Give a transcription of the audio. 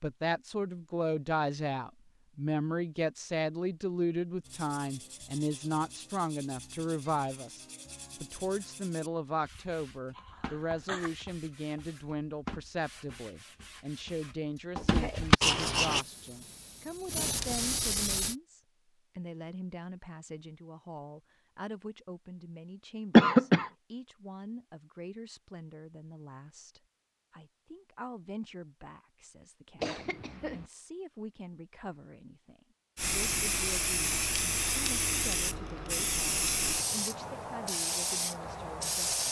but that sort of glow dies out. Memory gets sadly diluted with time and is not strong enough to revive us. But towards the middle of October, the resolution began to dwindle perceptibly and showed dangerous symptoms of exhaustion. "Come with us, then," said the maidens. And they led him down a passage into a hall, out of which opened many chambers, each one of greater splendor than the last. "I think I'll venture back," says the captain, "and see if we can recover anything." This is the agreement, and together to the great hall in which the Cadi was administering justice.